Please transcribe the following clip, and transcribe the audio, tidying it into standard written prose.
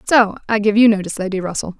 So, I give you notice, Lady Russell.